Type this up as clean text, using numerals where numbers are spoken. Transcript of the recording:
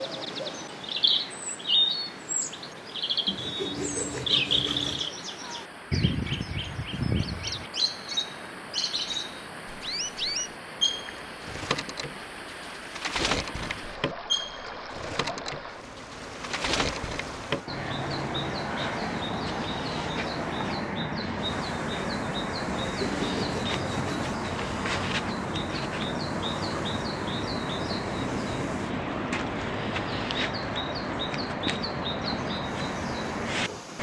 (no speech)